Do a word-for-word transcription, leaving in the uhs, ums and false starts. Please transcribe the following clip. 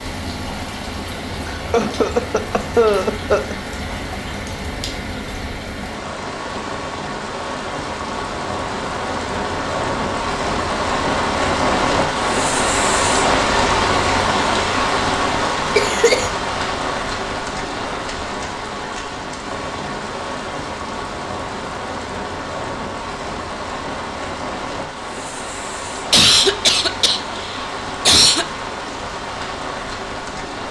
(no speech)